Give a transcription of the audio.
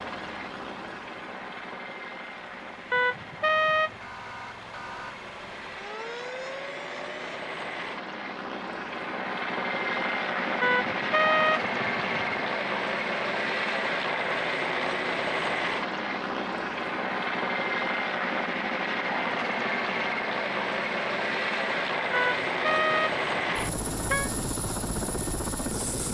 (no speech)